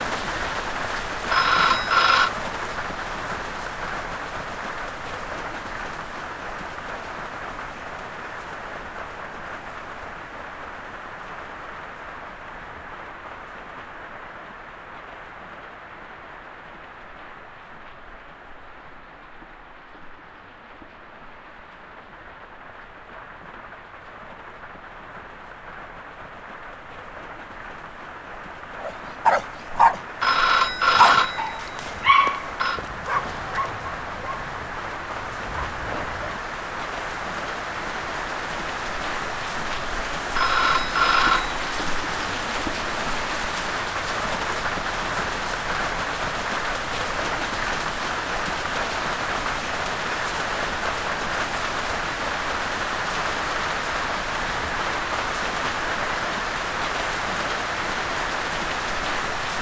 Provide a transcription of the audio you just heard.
(no speech)